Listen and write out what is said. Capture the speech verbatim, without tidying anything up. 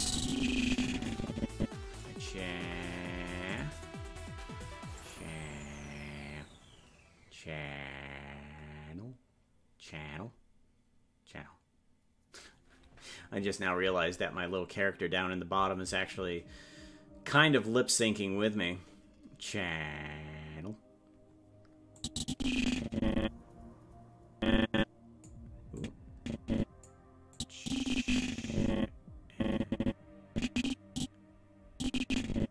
C'è. C'è. Channel. Channel. Channel. I just now realized that my little character down in the bottom is actually kind of lip syncing with me. Channel.